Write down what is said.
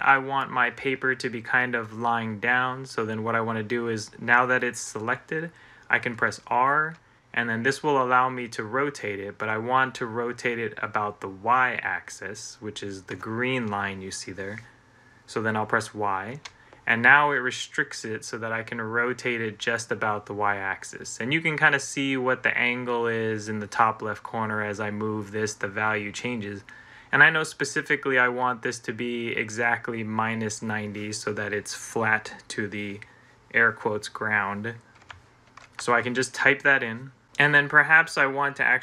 I want my paper to be kind of lying down. So then what I want to do is, now that it's selected, I can press R, and then this will allow me to rotate it, but I want to rotate it about the Y-axis, which is the green line you see there. So then I'll press Y, and now it restricts it so that I can rotate it just about the Y-axis. And you can kind of see what the angle is in the top left corner. As I move this, the value changes. And I know specifically I want this to be exactly -90 so that it's flat to the air quotes ground. So I can just type that in. And then perhaps I want to actually